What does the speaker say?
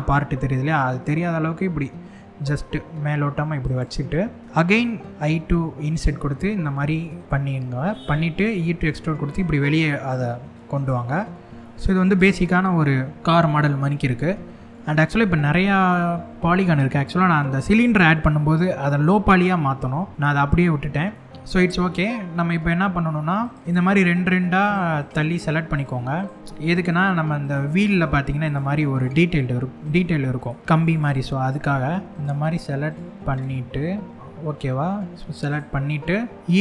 Part தெரியுது இல்லையா, அது தெரியாத அளவுக்கு இப்படி ஜஸ்ட்டு மேலோட்டமாக இப்படி வச்சுட்டு அகெயின் I2 இன்செட் கொடுத்து இந்த மாதிரி பண்ணிடுங்க. பண்ணிவிட்டு E2 எக்ஸ்ட்ரோட் கொடுத்து இப்படி வெளியே அதை கொண்டு வாங்க. ஸோ இது வந்து பேசிக்கான ஒரு கார் மாடல் மணிக்கு இருக்குது. அண்ட் ஆக்சுவலாக இப்போ நிறையா பாலிகான் இருக்குது. ஆக்சுவலாக நான் அந்த சிலிண்டர் ஆட் பண்ணும்போது அதை லோ பாலியாக மாற்றணும், நான் அதை அப்படியே விட்டுட்டேன். So it's okay. நம்ம இப்போ என்ன பண்ணணும்னா இந்த மாதிரி 2 தள்ளி செலக்ட் பண்ணிக்கோங்க. எதுக்குன்னா நம்ம இந்த வீலில் பார்த்தீங்கன்னா இந்த மாதிரி ஒரு டீட்டெயில் இருக்கும் கம்பி மாதிரி. ஸோ அதுக்காக இந்த மாதிரி செலக்ட் பண்ணிவிட்டு ஓகேவா. ஸோ செலக்ட் பண்ணிவிட்டு